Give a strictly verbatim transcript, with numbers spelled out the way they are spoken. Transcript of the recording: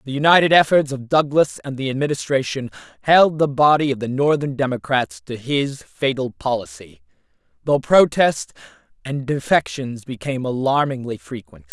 The united efforts of Douglas and the administration held the body of the Northern Democrats to his fatal policy, though protests and defections became alarmingly frequent.